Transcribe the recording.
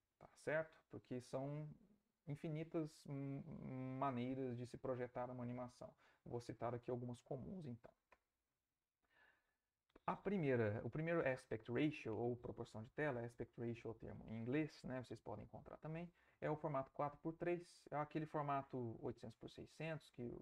tá certo? Porque são infinitas maneiras de se projetar uma animação. Vou citar aqui algumas comuns, então. O primeiro aspect ratio, ou proporção de tela, aspect ratio é o termo em inglês, né? Vocês podem encontrar também, é o formato 4:3, é aquele formato 800x600 que